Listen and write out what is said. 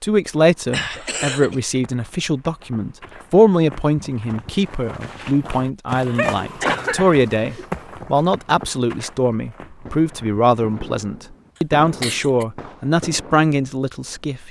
2 weeks later, Everett received an official document formally appointing him keeper of Blue Point Island Light. Victoria Day, while not absolutely stormy, proved to be rather unpleasant. Down to the shore, and Natty sprang into the little skiff